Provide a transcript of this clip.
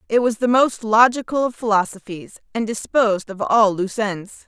It was the most logical of philosophies, and disposed of all loose ends.